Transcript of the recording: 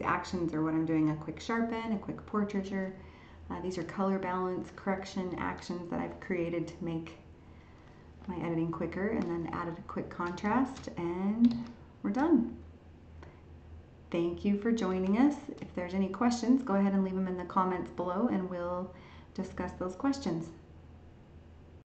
The actions are what I'm doing: a quick sharpen, a quick portraiture. These are color balance correction actions that I've created to make my editing quicker, and then added a quick contrast, and we're done. Thank you for joining us. If there's any questions, go ahead and leave them in the comments below and we'll discuss those questions.